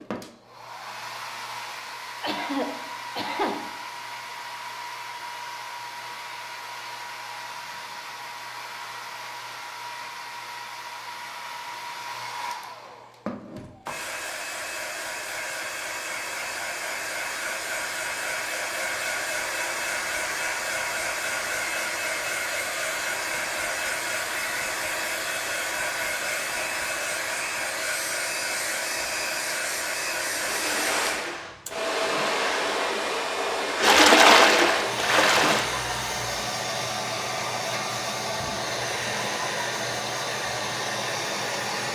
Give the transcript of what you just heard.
(no speech)